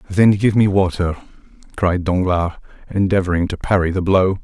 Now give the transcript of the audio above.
"Then give me water," cried Danglars, endeavouring to parry the blow.